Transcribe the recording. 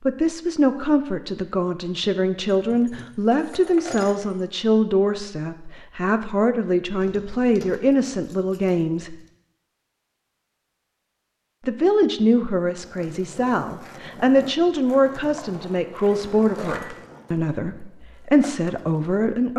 But this was no comfort to the gaunt and shivering children, left to themselves on the chill doorstep, half-heartedly trying to play their innocent little games. The village knew her as Crazy Sal, and the children were accustomed to make cruel sport of her another, and said over and